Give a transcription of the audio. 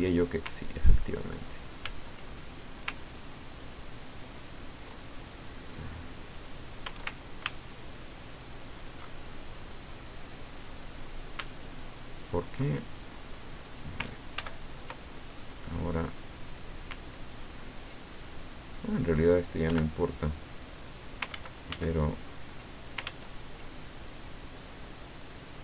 Diría yo que sí, efectivamente. ¿Por qué? Ahora, en realidad este ya no importa, pero